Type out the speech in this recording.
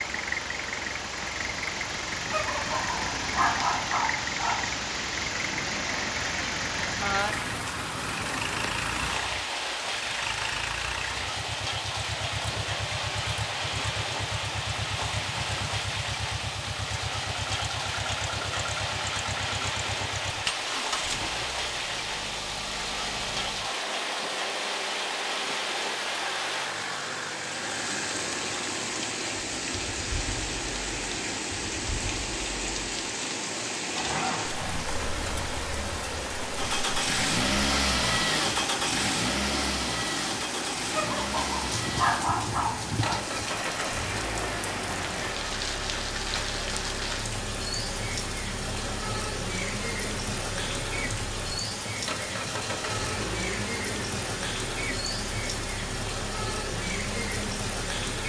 (no speech)